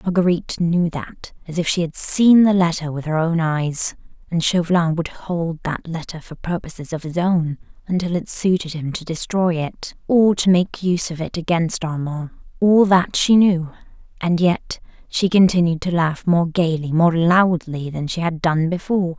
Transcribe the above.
Marguerite knew that, as if she had seen the letter with her own eyes, and Chauvelin would hold that letter for purposes of his own until it suited him to destroy it, or to make use of it against Armand. All that she knew, and yet she continued to laugh more gaily, more loudly than she had done before,